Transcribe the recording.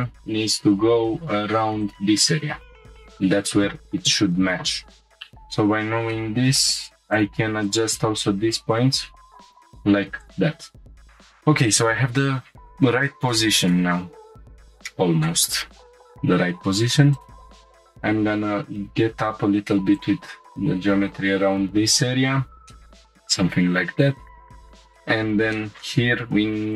needs to go around this area. That's where it should match. So by knowing this, I can adjust also these points like that. Okay, so I have the right position now. Almost the right position. I'm gonna get up a little bit with the geometry around this area, something like that. And then here we